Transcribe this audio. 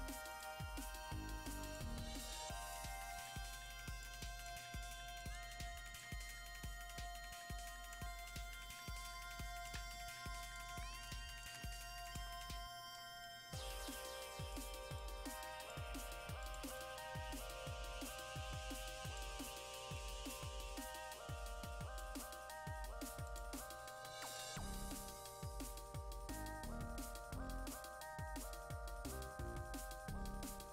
(no speech)